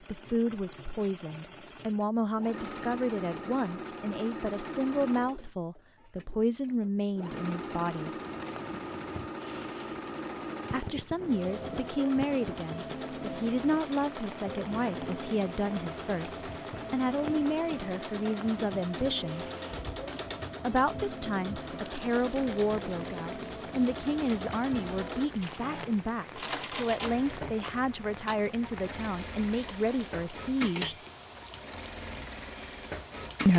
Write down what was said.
The food was poisoned, and while Mohammed discovered it at once and ate but a single mouthful, the poison remained in his body. After some years the king married again, but he did not love his second wife as he had done his first, and had only married her for reasons of ambition. About this time a terrible war broke out, and the king and his army were beaten back and back, till at length they had to retire into the town and make ready for a siege.